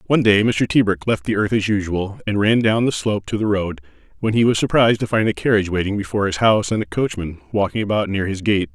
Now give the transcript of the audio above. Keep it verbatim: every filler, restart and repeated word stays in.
One day, Mister Tebrick left the earth as usual and ran down the slope to the road, when he was surprised to find a carriage waiting before his house and a coachman walking about near his gate.